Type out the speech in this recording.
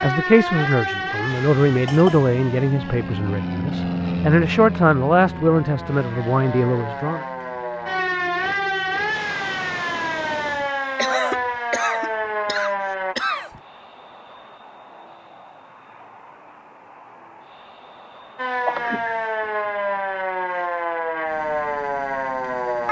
As the case was an urgent one, the notary made no delay in getting his papers in readiness, and in a short time the last will and testament of the wine dealer was drawn.